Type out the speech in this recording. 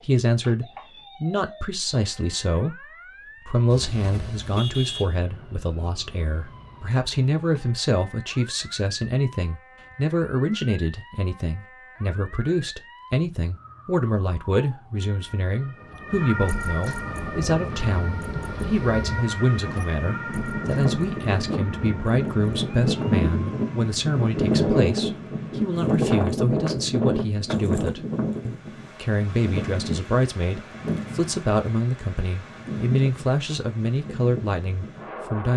He has answered, "Not precisely so." Twemlow's hand has gone to his forehead with a lost air. Perhaps he never of himself achieved success in anything, never originated anything, never produced anything. Mortimer Lightwood, resumes Veneering, whom you both know, is out of town, but he writes in his whimsical manner that as we ask him to be bridegroom's best man when the ceremony takes place, he will not refuse, though he doesn't see what he has to do with it. Carrying Baby dressed as a bridesmaid, flits about among the company, emitting flashes of many-colored lightning from